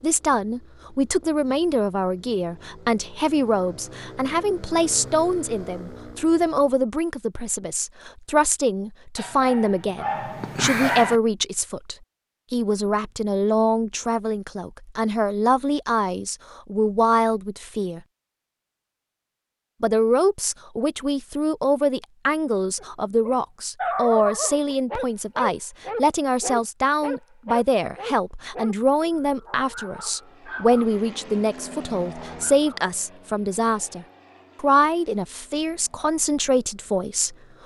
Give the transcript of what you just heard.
This done, we took the remainder of our gear and heavy robes, and having placed stones in them, threw them over the brink of the precipice, thrusting to find them again, should we ever reach its foot. He was wrapped in a long travelling cloak, and her lovely eyes were wild with fear. But the ropes which we threw over the angles of the rocks, or salient points of ice, letting ourselves down by their help and drawing them after us, when we reached the next foothold, saved us from disaster. Cried in a fierce, concentrated voice,